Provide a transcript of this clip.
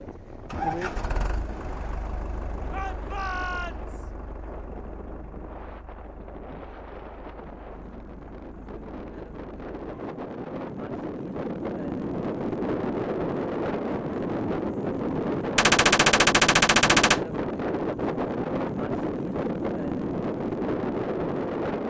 Evet.